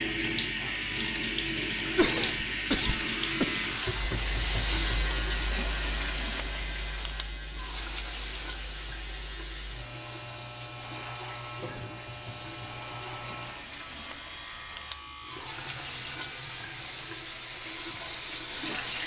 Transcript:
(no speech)